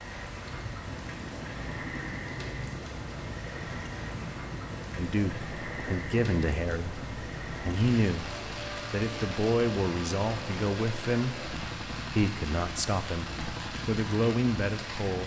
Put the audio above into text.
The Duke was given to Harry, and he knew that if the boy were resolved to go with them, he could not stop him with a glowing bed of coal